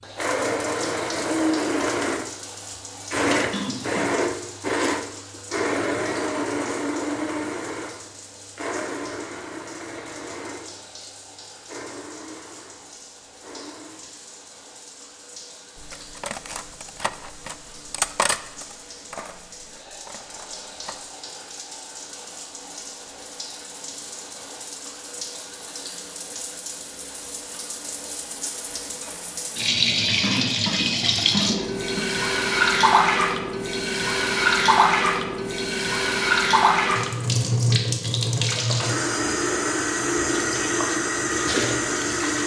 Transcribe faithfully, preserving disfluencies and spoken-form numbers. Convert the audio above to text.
(no speech)